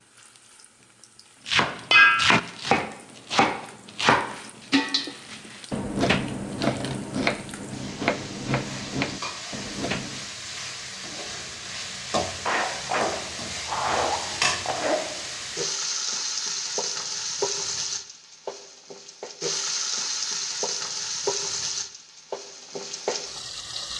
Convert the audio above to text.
(no speech)